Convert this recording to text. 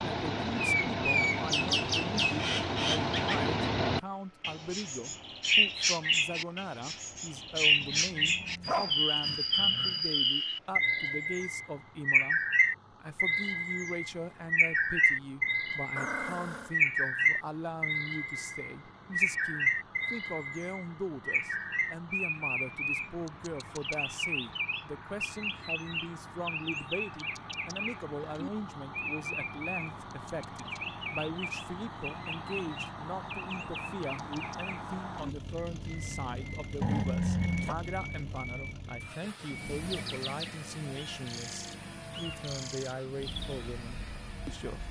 I think these people are not believing that Count Alberigo, who from Zagonara is on the main, overran the country daily up to the gates of Imola. I forgive you, Rachel, and I pity you, but I can't think of allowing you to stay. Mrs. King, think of your own daughters, and be a mother to this poor girl for their sake. The question having been strongly debated, an amicable arrangement was at length effected, by which Filippo engaged not to interfere with anything on the Florentine side of the rivers, Magra and Panaro. I thank you for your polite insinuation, yes, returned the irate forewoman. Sure,